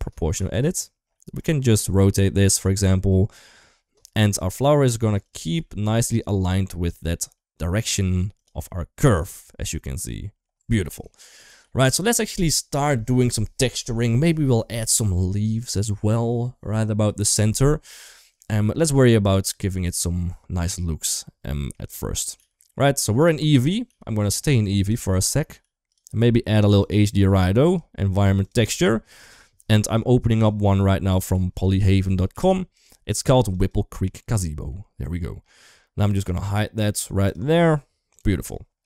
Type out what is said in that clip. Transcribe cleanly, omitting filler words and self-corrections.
proportional edit. We can just rotate this, for example, and our flower is gonna keep nicely aligned with that direction of our curve, as you can see. Beautiful. Right, so let's actually start doing some texturing. Maybe we'll add some leaves as well, right about the center. Let's worry about giving it some nice looks at first. Right, so we're in Eevee. I'm gonna stay in Eevee for a sec. Maybe add a little HDRI though, environment texture. And I'm opening up one right now from polyhaven.com. It's called Whipple Creek Gazebo. There we go. Now I'm just gonna hide that right there. Beautiful.